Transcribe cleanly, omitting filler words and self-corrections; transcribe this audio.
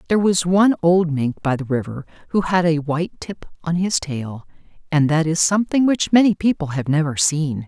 There was one old mink by the river who had a white tip on his tail, and that is something which many people have never seen.